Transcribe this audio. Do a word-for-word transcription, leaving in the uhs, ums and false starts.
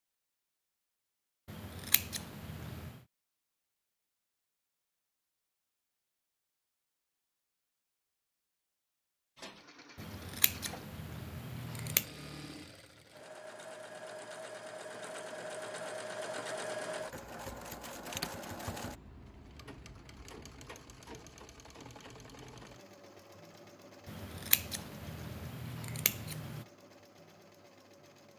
(no speech)